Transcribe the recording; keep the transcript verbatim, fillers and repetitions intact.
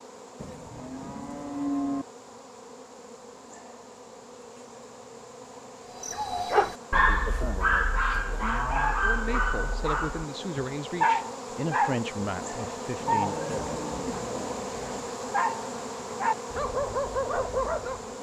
One maple set up within the suzerain's reach. In a French map of fifteen thirty.